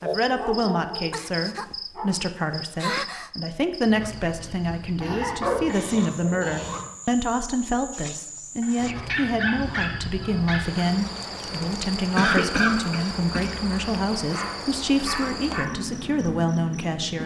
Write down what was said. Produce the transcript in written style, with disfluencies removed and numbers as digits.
I've read up the Wilmot case, sir, Mr. Carter said, and I think the next best thing I can do is to see the scene of the murder. And Austin felt this, and yet he had no hope to begin life again. Though tempting offers came to him from great commercial houses, whose chiefs were eager to secure the well-known cashier